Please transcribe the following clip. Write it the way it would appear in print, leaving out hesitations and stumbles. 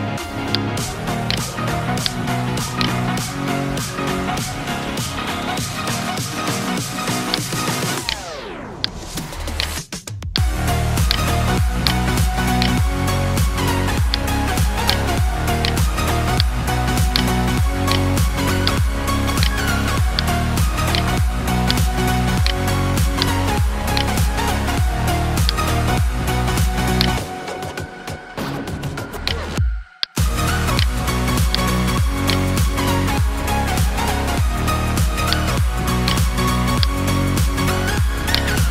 (no speech)